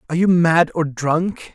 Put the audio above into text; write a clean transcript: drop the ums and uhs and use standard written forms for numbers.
Are you mad or drunk?